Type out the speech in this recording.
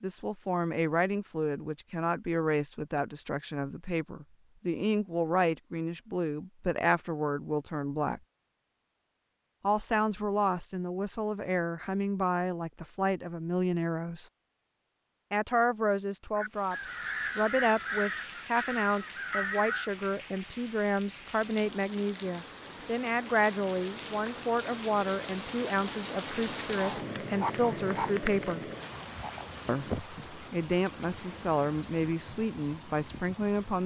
This will form a writing fluid which cannot be erased without destruction of the paper. The ink will write greenish-blue, but afterward will turn black. All sounds were lost in the whistle of air humming by like the flight of a million arrows. Attar of roses, 12 drops. Rub it up with ½ ounce of white sugar and 2 drams carbonate magnesia. Then add gradually 1 quart of water and 2 ounces of proof spirit and filter through paper. A damp, musty cellar may be sweetened by sprinkling upon